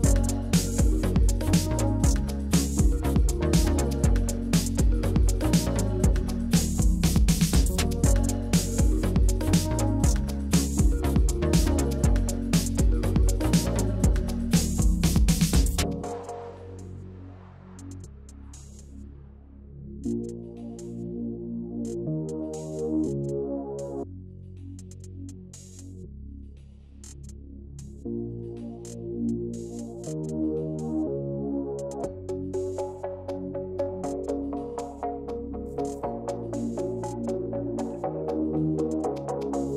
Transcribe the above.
(no speech)